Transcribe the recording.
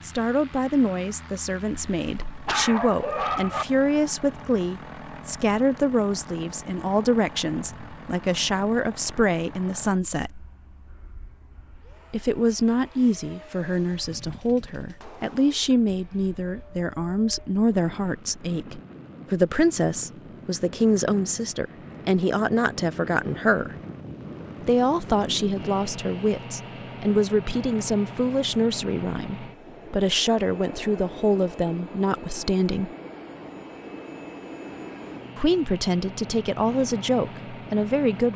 Startled by the noise the servants made, she woke, and furious with glee, scattered the rose leaves in all directions, like a shower of spray in the sunset. If it was not easy for her nurses to hold her, at least she made neither their arms nor their hearts ache. For the princess was the king's own sister, and he ought not to have forgotten her. They all thought she had lost her wits, and was repeating some foolish nursery rhyme, but a shudder went through the whole of them notwithstanding. Queen pretended to take it all as a joke, and a very good